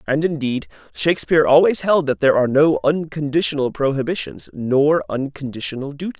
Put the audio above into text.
And indeed, Shakespeare always held that there are no unconditional prohibitions, nor unconditional duties.